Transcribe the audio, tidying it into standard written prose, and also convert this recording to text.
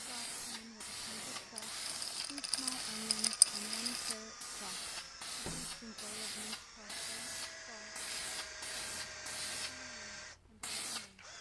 sauce pan with a pint of sauce, 2 small onions, and 1 carrot sauce, a teaspoonful of minced parsley, salt, and